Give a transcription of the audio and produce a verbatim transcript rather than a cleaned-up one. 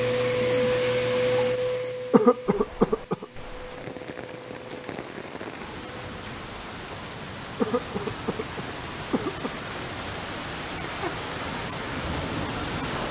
(no speech)